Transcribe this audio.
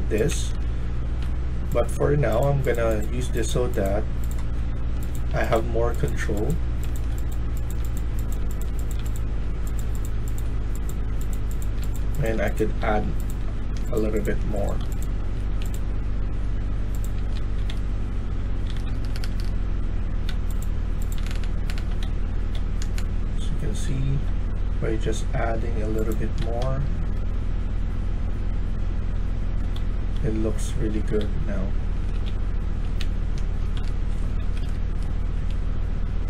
this, but for now I'm gonna use this so that I have more control. And I could add a little bit more. As you can see, by just adding a little bit more, it looks really good now.